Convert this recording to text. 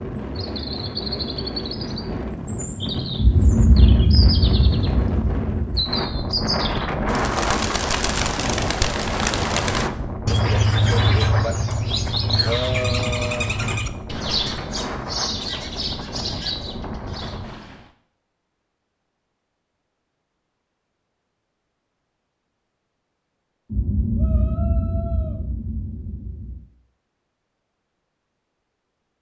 (no speech)